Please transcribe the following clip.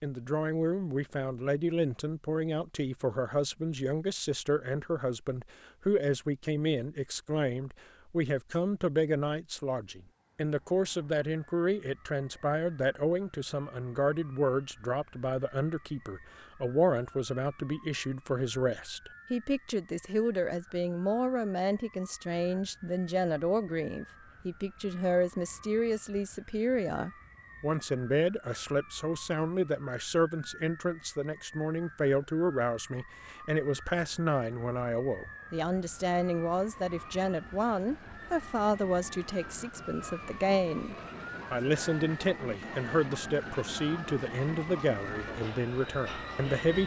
In the drawing room we found Lady Linton pouring out tea for her husband's youngest sister and her husband, who, as we came in, exclaimed, "We have come to beg a night's lodging." In the course of that inquiry it transpired that, owing to some unguarded words dropped by the under keeper, a warrant was about to be issued for his arrest. He pictured this Hilda as being more romantic and strange than Janet Orgreave. He pictured her as mysteriously superior. Once in bed, I slept so soundly that my servant's entrance the next morning failed to arouse me, and it was past 9 when I awoke. The understanding was that if Janet won, her father was to take 6pence of the gain. I listened intently and heard the step proceed to the end of the gallery and then return, and the heavy